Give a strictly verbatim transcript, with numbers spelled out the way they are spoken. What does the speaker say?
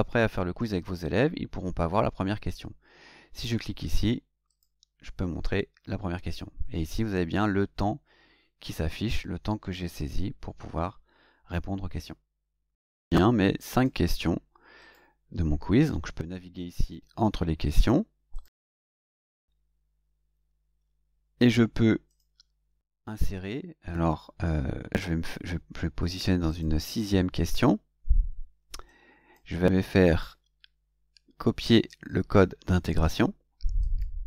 après à faire le quiz avec vos élèves, ils ne pourront pas voir la première question. Si je clique ici, je peux montrer la première question. Et ici, vous avez bien le temps qui s'affiche, le temps que j'ai saisi pour pouvoir répondre aux questions. Bien, mes cinq questions de mon quiz. Donc je peux naviguer ici entre les questions. Et je peux insérer. Alors, euh, je, vais me, je vais me positionner dans une sixième question. Je vais faire copier le code d'intégration.